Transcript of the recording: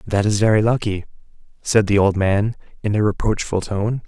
"That is very lucky," said the old man in a reproachful tone.